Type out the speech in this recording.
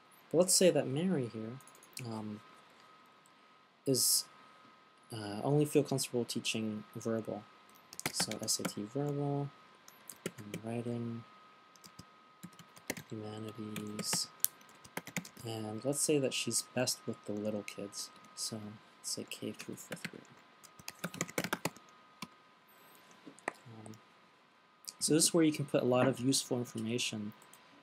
But let's say that Mary here is only feel comfortable teaching verbal. So SAT verbal, and writing, humanities, and let's say that she's best with the little kids. So let's say K through 5th grade. So this is where you can put a lot of useful information